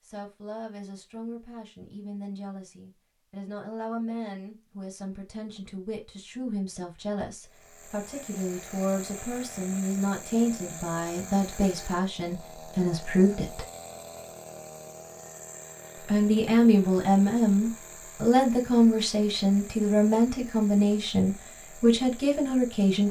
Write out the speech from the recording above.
Self-love is a stronger passion even than jealousy. It does not allow a man who has some pretension to wit to shew himself jealous, particularly towards a person who is not tainted by that base passion and has proved it. And the amiable M.M. led the conversation to the romantic combination which had given her occasion